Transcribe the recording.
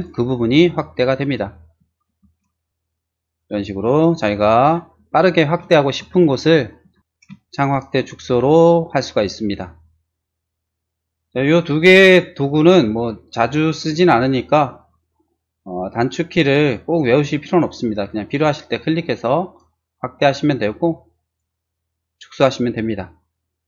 그 부분이 확대가 됩니다. 이런 식으로 자기가 빠르게 확대하고 싶은 곳을 창확대 축소로 할 수가 있습니다. 이 두 개의 도구는 자주 쓰진 않으니까 단축키를 꼭 외우실 필요는 없습니다. 그냥 필요하실 때 클릭해서 확대하시면 되고 축소하시면 됩니다.